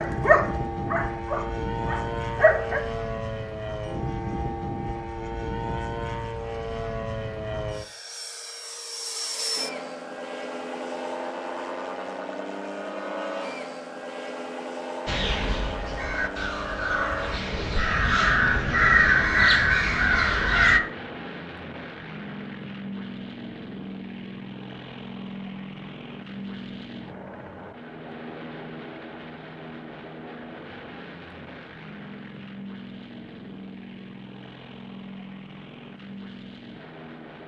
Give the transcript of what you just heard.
(no speech)